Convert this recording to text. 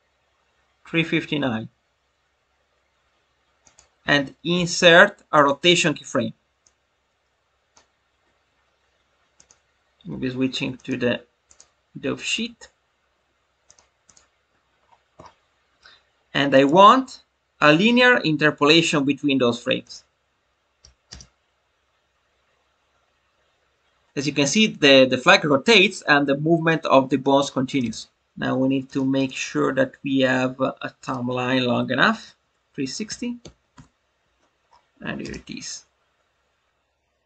359, and insert a rotation keyframe. We'll be switching to the Dove sheet, and I want a linear interpolation between those frames. As you can see, the flag rotates and the movement of the bones continues. Now we need to make sure that we have a timeline long enough, 360, and here it is.